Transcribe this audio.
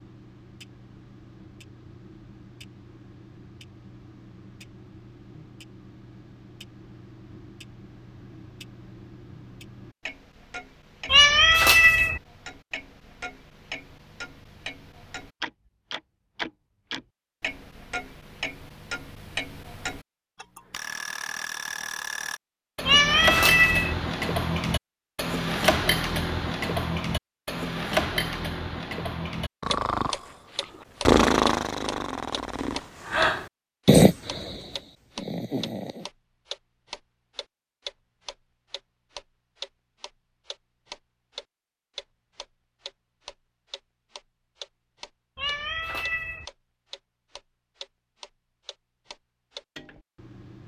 (no speech)